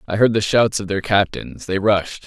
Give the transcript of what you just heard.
I heard the shouts of their captains. They rushed.